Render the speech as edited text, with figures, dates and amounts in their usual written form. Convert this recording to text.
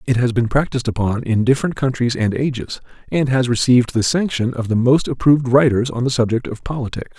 It has been practiced upon in different countries and ages, and has received the sanction of the most approved writers on the subject of politics.